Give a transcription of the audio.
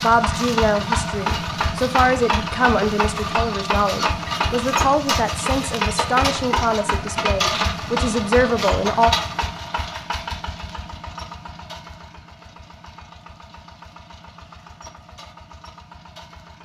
Bob's juvenile history, so far as it had come under Mr. Tulliver's knowledge, was recalled with that sense of astonishing promise it displayed, which is observable in all...